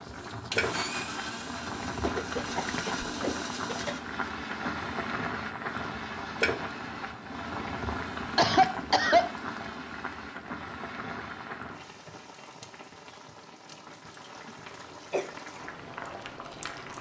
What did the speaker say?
(no speech)